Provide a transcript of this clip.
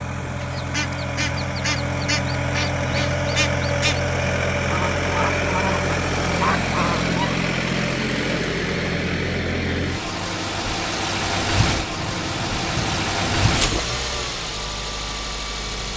(no speech)